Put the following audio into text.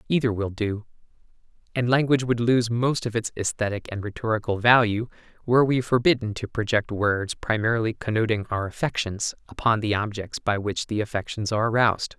Either will do. And language would lose most of its aesthetic and rhetorical value were we forbidden to project words primarily connoting our affections upon the objects by which the affections are aroused.